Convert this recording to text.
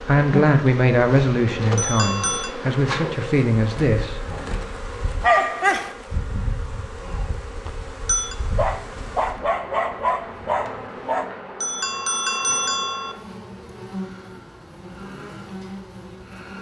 I am glad we made our resolution in time, as with such a feeling as this,